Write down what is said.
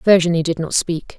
Virginie did not speak.